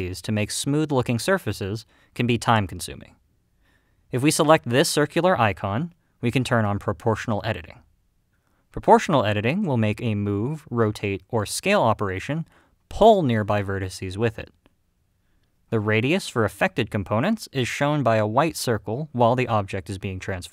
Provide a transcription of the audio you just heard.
to make smooth-looking surfaces can be time-consuming. If we select this circular icon, we can turn on proportional editing. Proportional editing will make a move, rotate, or scale operation pull nearby vertices with it. The radius for affected components is shown by a white circle while the object is being transformed.